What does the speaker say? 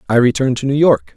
I returned to New York.